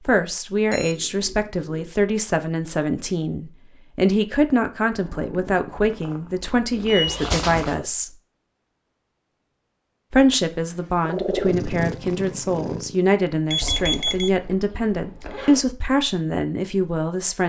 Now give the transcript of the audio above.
First, we are aged respectively 37 and 17, and he could not contemplate without quaking the 20 years that divide us. Friendship is the bond between a pair of kindred souls, united in their strength and yet independent. Use with passion, then, if you will, this friendship.